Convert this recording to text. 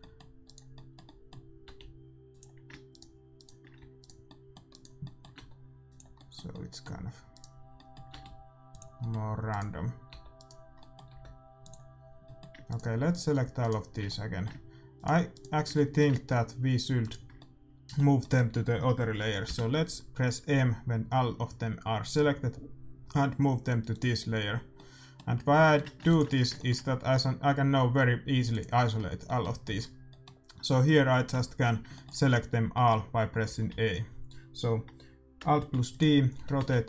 So it's kind of more random. Okay, let's select all of these again. I actually think that we should move them to the other layer. So let's press M when all of them are selected and move them to this layer. And why I do this is that I can now very easily isolate all of these. So here I just can select them all by pressing A. So Alt plus D, rotate